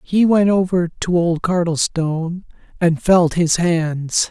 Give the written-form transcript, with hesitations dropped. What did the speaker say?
He went over to old Cardlestone and felt his hands.